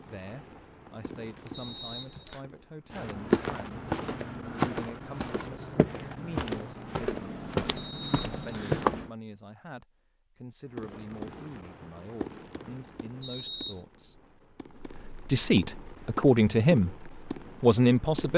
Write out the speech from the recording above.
There, I stayed for some time at a private hotel in Japan, leading a comfortless, meaningless existence, and spending as much money as I had, considerably more freely than I ought, his inmost thoughts. Deceit, according to him, was an impossibility.